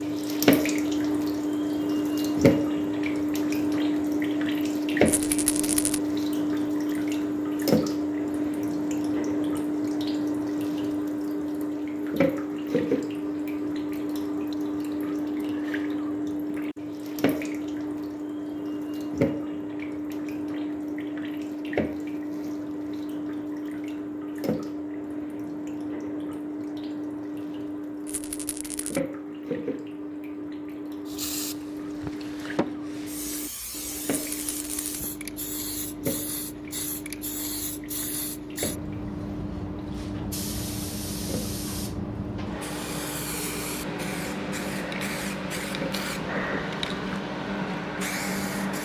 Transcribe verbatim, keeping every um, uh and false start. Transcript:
(no speech)